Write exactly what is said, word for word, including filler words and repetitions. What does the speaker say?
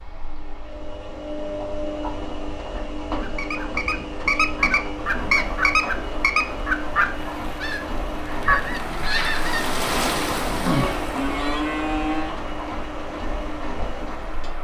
(no speech)